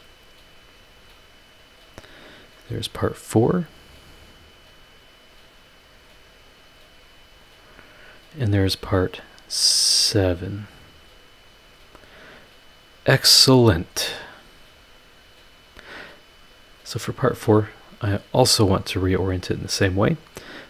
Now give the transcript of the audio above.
There's part 4. And there's part 7. Excellent. So for part 4, I also want to reorient it in the same way.